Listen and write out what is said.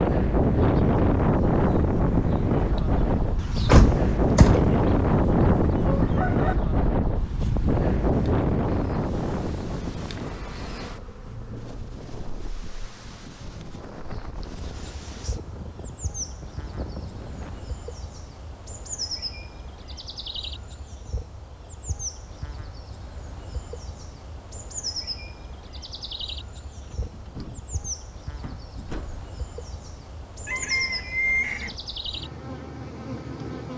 (no speech)